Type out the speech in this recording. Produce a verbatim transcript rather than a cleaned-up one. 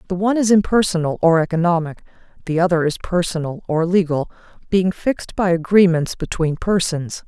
The one is impersonal or economic, the other is personal or legal, being fixed by agreements between persons.